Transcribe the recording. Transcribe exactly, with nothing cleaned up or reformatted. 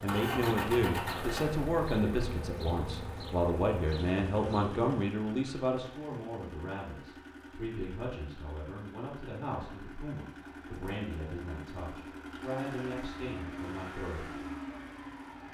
And they came with you. They set to work on the biscuits at once, while the white-haired man helped Montgomery to release about a score more of the rabbits. Three big Hutchins, however, went up to the house with the puma, the brandy that didn't have a touch, where I had the next game from my bird.